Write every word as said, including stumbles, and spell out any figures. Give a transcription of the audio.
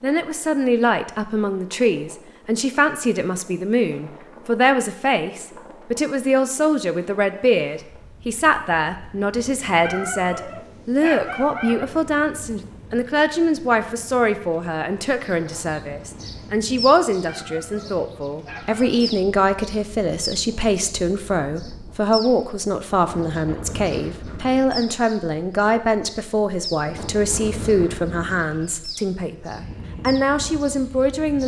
Then it was suddenly light up among the trees, and she fancied it must be the moon, for there was a face, but it was the old soldier with the red beard. He sat there, nodded his head, and said, "Look, what beautiful dancing!" And the clergyman's wife was sorry for her and took her into service, and she was industrious and thoughtful. Every evening Guy could hear Phyllis as she paced to and fro, for her walk was not far from the hermit's cave. Pale and trembling, Guy bent before his wife to receive food from her hands, paper, and now she was embroidering the